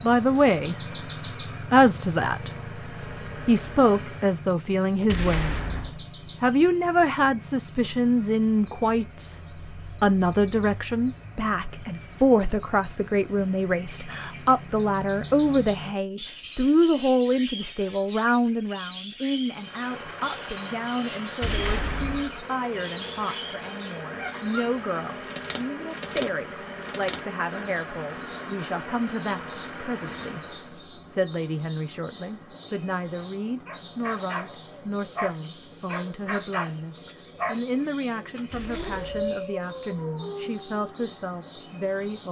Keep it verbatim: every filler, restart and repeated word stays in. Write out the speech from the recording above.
By the way, as to that," he spoke as though feeling his way, "have you never had suspicions in quite another direction?" Back and forth across the great room they raced, up the ladder, over the hay, through the hole into the stable, round and round, in and out, up and down, until they were too tired and hot for any more. No girl, even a fairy, likes to have her hair pulled. "We shall come to that presently," said Lady Henry shortly. Could neither read, nor write, nor sew, owing to her blindness, and in the reaction from her passion of the afternoon she felt herself very old.